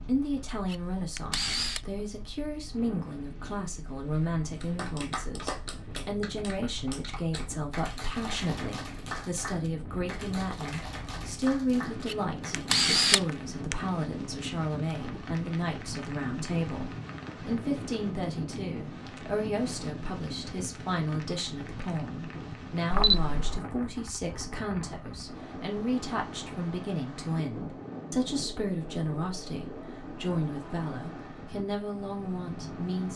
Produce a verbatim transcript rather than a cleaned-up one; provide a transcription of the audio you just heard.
In the Italian Renaissance, there is a curious mingling of classical and romantic influences, and the generation which gave itself up passionately to the study of Greek and Latin still read with delight the stories of the paladins of Charlemagne and the knights of the Round Table. In fifteen thirty-two, Ariosto published his final edition of the poem, now enlarged to forty-six cantos and retouched from beginning to end. Such a spirit of generosity, joined with valor, can never long want means